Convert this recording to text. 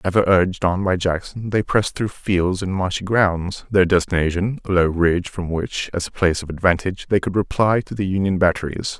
Ever urged on by Jackson, they pressed through fields and marshy grounds, their destination a low ridge from which, as a place of advantage, they could reply to the Union batteries.